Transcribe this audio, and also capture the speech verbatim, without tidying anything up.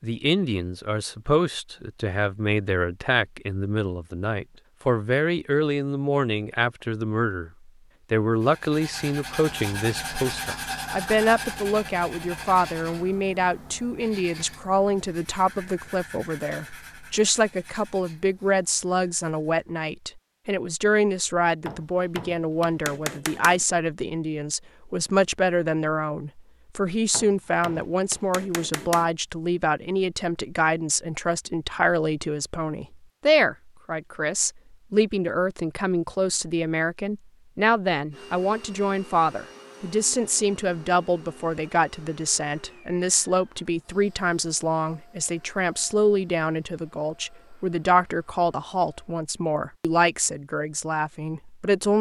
The Indians are supposed to have made their attack in the middle of the night, for very early in the morning after the murder, they were luckily seen approaching this post house. I've been up at the lookout with your father, and we made out two Indians crawling to the top of the cliff over there, just like a couple of big red slugs on a wet night. And it was during this ride that the boy began to wonder whether the eyesight of the Indians was much better than their own, for he soon found that once more he was obliged to leave out any attempt at guidance and trust entirely to his pony. "There!" cried Chris, leaping to earth and coming close to the American. "Now then, I want to join Father." The distance seemed to have doubled before they got to the descent, and this slope to be three times as long as they tramped slowly down into the gulch, where the doctor called a halt once more. "You like," said Griggs, laughing, "but it's only